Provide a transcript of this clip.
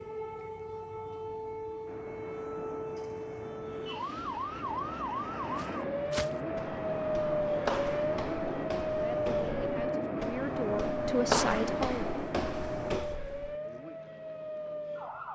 led the way out of a rear door to a side hall.